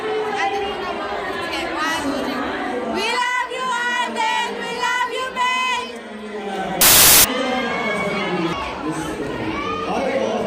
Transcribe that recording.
(no speech)